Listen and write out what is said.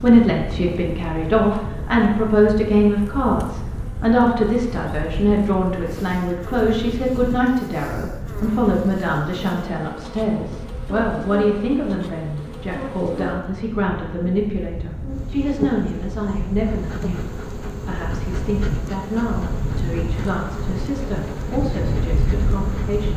when at length she had been carried off, and proposed a game of cards, and after this diversion had drawn to its languid close, she said good night to Darrow, and followed Madame de Chantelle upstairs. "Well, what do you think of them then?" Jack called down as he grounded the manipulator. "She has known him as I have never known him. Perhaps he's thinking of that now." To each glance at her sister also suggested complication.